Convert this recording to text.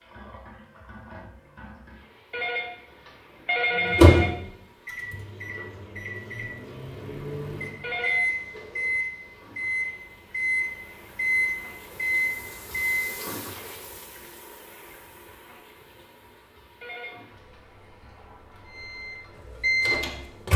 (no speech)